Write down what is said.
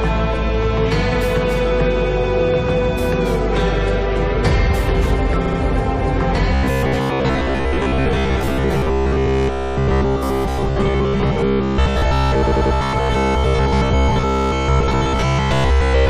(no speech)